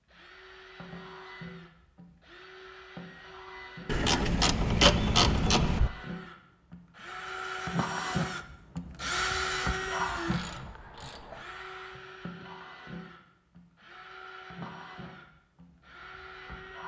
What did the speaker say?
(no speech)